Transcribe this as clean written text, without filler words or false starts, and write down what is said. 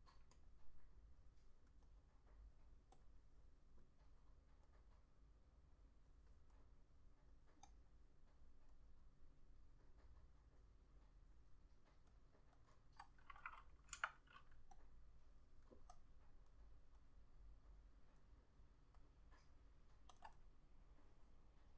(no speech)